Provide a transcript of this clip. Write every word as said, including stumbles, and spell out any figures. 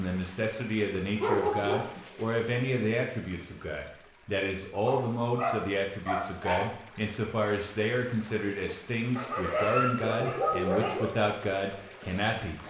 the necessity of the nature of God, or of any of the attributes of God. That is, all the modes of the attributes of God, insofar as they are considered as things which are in God and which without God cannot exist.